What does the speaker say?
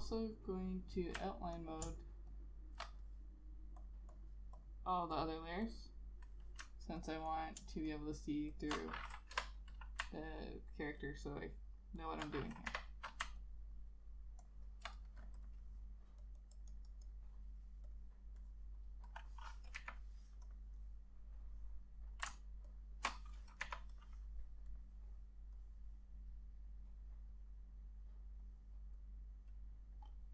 Also going to outline mode all the other layers, since I want to be able to see through the character so I know what I'm doing here.